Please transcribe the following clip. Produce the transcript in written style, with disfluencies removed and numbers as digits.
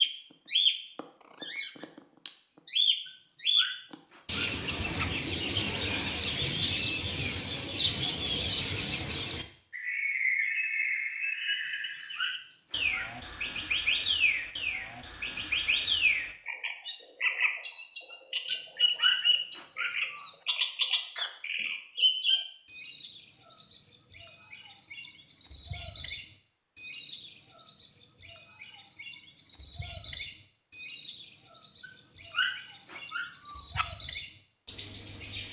(no speech)